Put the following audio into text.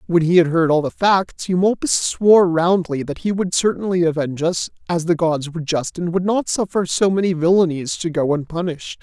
When he had heard all the facts, Eumolpus swore roundly that he would certainly avenge us, as the gods were just and would not suffer so many villainies to go unpunished.